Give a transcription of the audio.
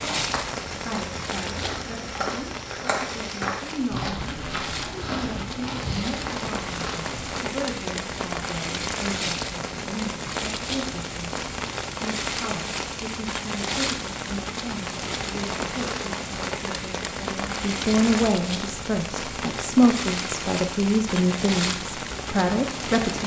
Borne away and dispersed like smoke wreaths by the breeze beneath the leaves. Prattle, repetito.